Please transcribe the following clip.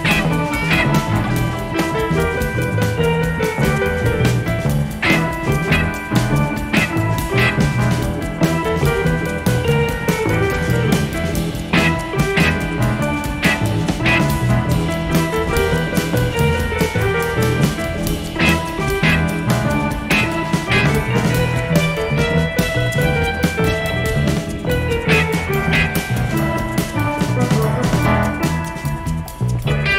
(no speech)